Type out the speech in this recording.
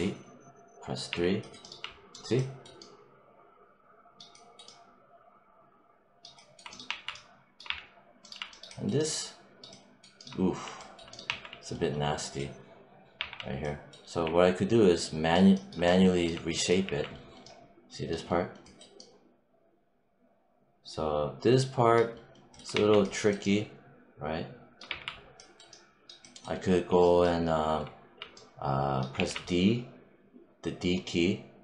See? Press 3. See? And this, oof, it's a bit nasty right here. So what I could do is manually reshape it. See this part? So this part is a little tricky, right? I could go and press D, the D key,